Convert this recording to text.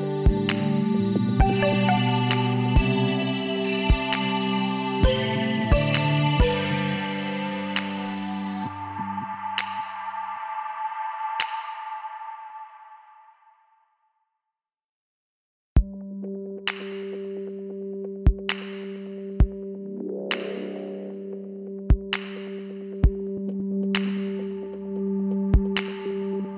(no speech)